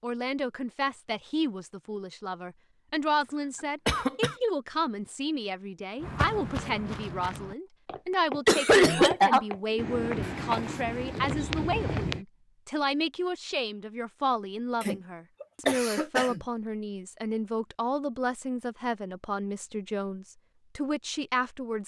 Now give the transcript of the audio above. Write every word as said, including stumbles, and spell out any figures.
Orlando confessed that he was the foolish lover, and Rosalind said, "If you will come and see me every day, I will pretend to be Rosalind, and I will take your part and be wayward and contrary, as is the way of women, till I make you ashamed of your folly in loving her." Miss Miller fell upon her knees and invoked all the blessings of heaven upon Mister Jones, to which she afterwards